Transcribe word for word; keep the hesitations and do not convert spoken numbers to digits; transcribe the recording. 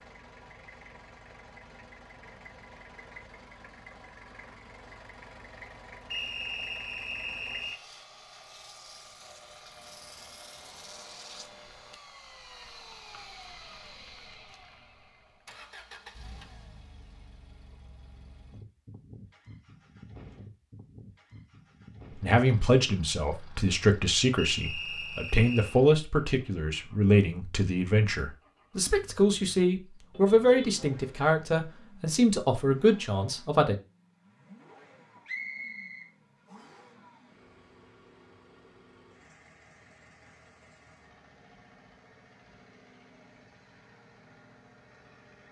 And having pledged himself to the strictest secrecy, obtained the fullest particulars relating to the adventure. The spectacles, you see, were of a very distinctive character and seemed to offer a good chance of identifying.